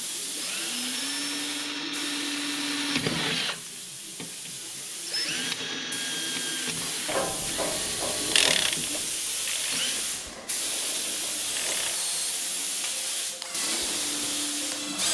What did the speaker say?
(no speech)